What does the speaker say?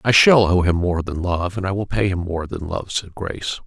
I shall owe him more than love, and I will pay him more than love, said Grace.